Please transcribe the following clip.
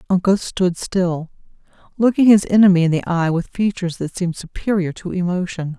Uncle stood still, looking his enemy in the eye with features that seemed superior to emotion.